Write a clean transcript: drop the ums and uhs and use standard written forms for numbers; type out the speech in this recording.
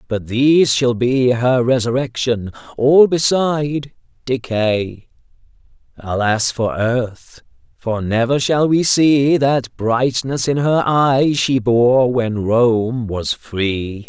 But these shall be her resurrection, all beside decay. Alas for earth, for never shall we see that brightness in her eye she bore when Rome was free.